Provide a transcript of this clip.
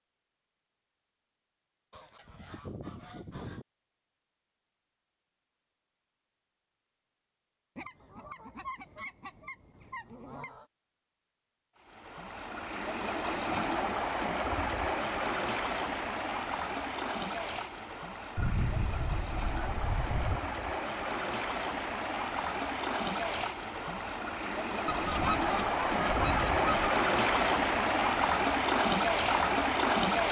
(no speech)